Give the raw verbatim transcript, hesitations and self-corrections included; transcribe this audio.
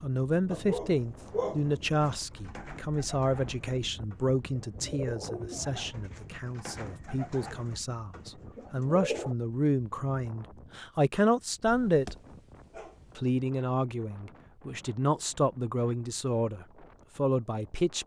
On November fifteenth, Lunacharsky, Commissar of Education, broke into tears at the session of the Council of People's Commissars and rushed from the room crying, "I cannot stand it!" pleading and arguing, which did not stop the growing disorder, followed by pitch